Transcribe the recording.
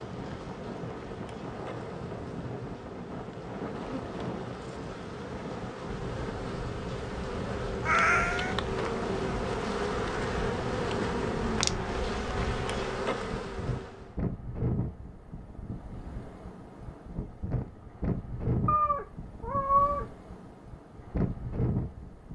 (no speech)